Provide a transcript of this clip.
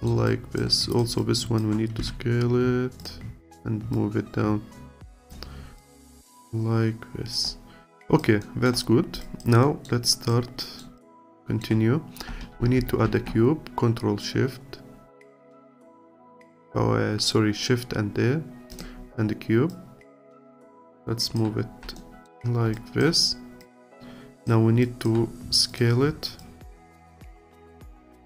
like this. Also this one we need to scale it and move it down like this. Okay, that's good. Now let's start. Continue. We need to add a cube. Control Shift. Oh, sorry, Shift and A, and the cube. Let's move it like this. Now we need to scale it